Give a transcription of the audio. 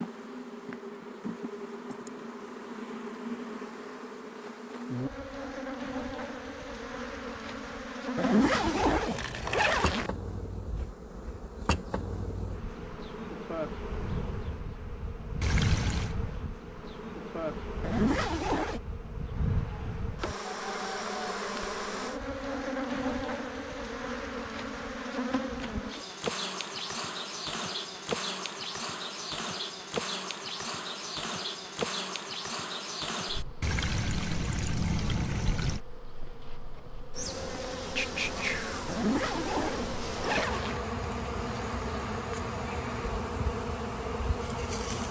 (no speech)